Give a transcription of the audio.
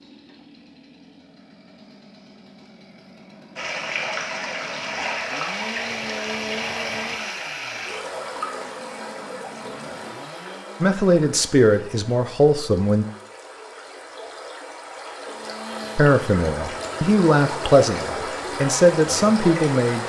Methylated spirit is more wholesome when paraffin oil. He laughed pleasantly and said that some people made